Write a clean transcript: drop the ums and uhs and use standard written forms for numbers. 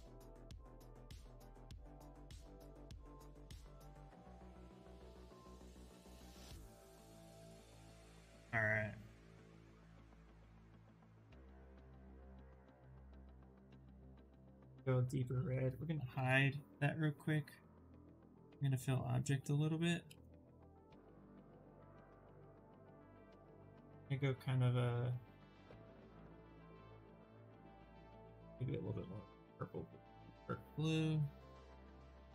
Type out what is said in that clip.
All right. Go deeper red. We're gonna hide that real quick. I'm gonna fill object a little bit. I go kind of maybe a little bit more purple, blue.